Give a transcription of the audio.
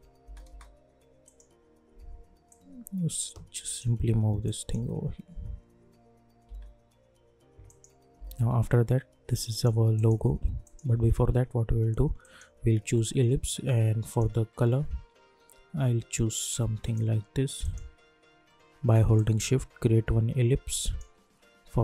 Let's just simply move this thing over here. Now after that, this is our logo, but before that what we will do, we'll choose ellipse, and for the color I'll choose something like this. By holding shift, create one ellipse.